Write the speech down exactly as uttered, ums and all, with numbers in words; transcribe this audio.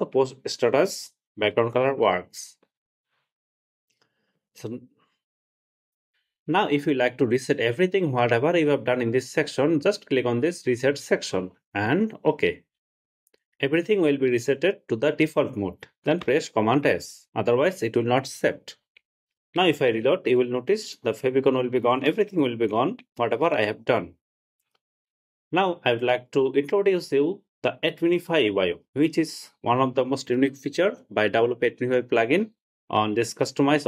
the post status background color works. So now if you like to reset everything, whatever you have done in this section, just click on this reset section and OK. Everything will be resetted to the default mode. Then press Command S. Otherwise, it will not accept. Now if I reload, you will notice the favicon will be gone. Everything will be gone, whatever I have done. Now I would like to introduce you the Atminify U I, which is one of the most unique feature by W P Atminify plugin on this customized